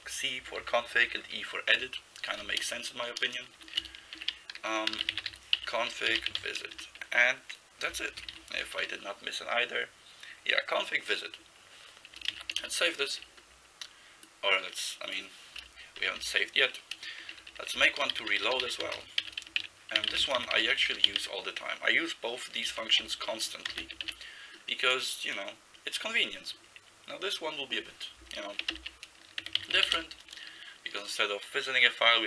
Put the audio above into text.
C for config and E for edit. Kind of makes sense in my opinion. Config visit, and that's it. If I did not miss it either. Yeah, config visit. Let's save this. Or we haven't saved yet. Let's make one to reload as well. And this one I actually use all the time. I use both of these functions constantly because, you know, it's convenience. Now this one will be a bit, you know, different, because instead of visiting a file, we